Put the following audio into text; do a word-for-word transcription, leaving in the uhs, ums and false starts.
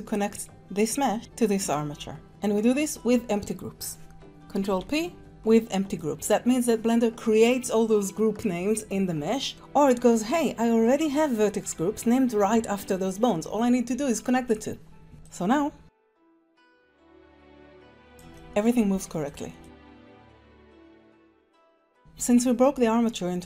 connect this mesh to this armature. And we do this with empty groups. Control P with empty groups. That means that Blender creates all those group names in the mesh, or it goes, hey, I already have vertex groups named right after those bones. All I need to do is connect the two. So now, everything moves correctly. Since we broke the armature into